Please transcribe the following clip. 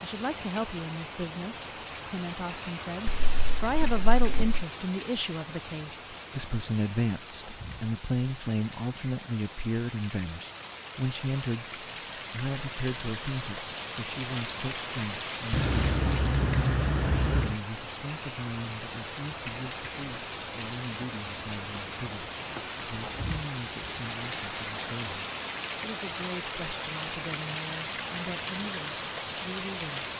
"I should like to help you in this business," Clement Austin said, "for I have a vital interest in the issue of the case." This person advanced, and the playing flame alternately appeared and vanished. When she entered, the lad repaired to acquaintance, for she was quite stout and graceful, and with a strength of mind that refused to yield to fear, while any duty required any courage, and keen was its simulation to destroy her. "It is a grave question altogether, Mary, and at any rate we will wait."